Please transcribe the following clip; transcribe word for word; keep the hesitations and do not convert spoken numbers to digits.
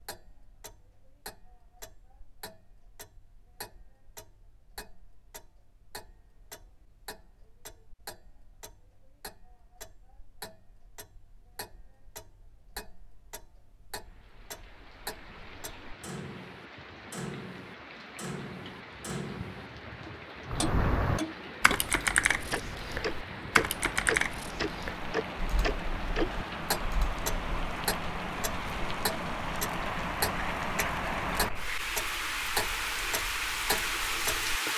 (no speech)